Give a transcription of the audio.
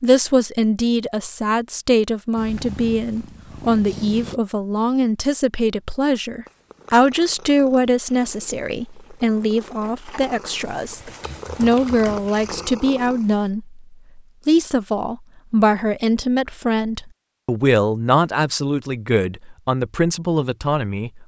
This was indeed a sad state of mind to be in, on the eve of a long-anticipated pleasure. "I'll just do what is necessary, and leave off the extras. No girl likes to be outdone, least of all by her intimate friend." A will not absolutely good, on the principle of autonomy,